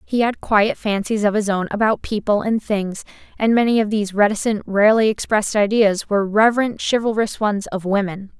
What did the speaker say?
He had quiet fancies of his own about people and things, and many of these reticent, rarely expressed ideas were reverent, chivalrous ones of women.